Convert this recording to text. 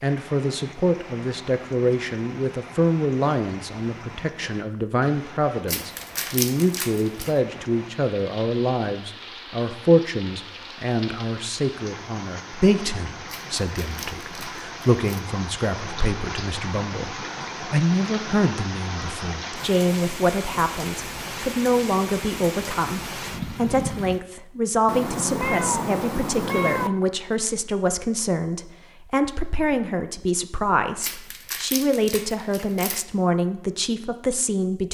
and for the support of this declaration with a firm reliance on the protection of divine providence, we mutually pledge to each other our lives, our fortunes, and our sacred honor." "Baton," said the undertaker, looking from the scrap of paper to Mr. Bumble, "I never heard the name before." Jane, with what had happened, could no longer be overcome, and at length, resolving to suppress every particular in which her sister was concerned, and preparing her to be surprised, she related to her the next morning the chief of the scene between